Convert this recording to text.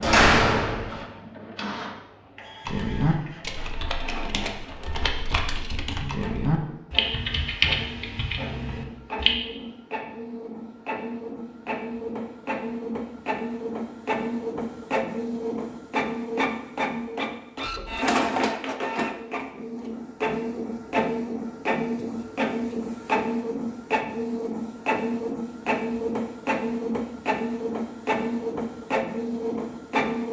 There we are. There we are.